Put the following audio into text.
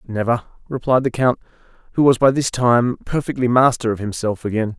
"Never," replied the Count, who was by this time perfectly master of himself again.